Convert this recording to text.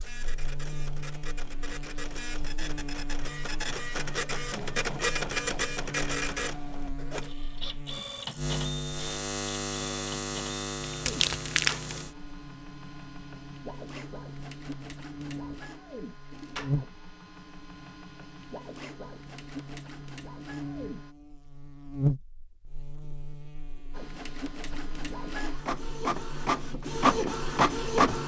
(no speech)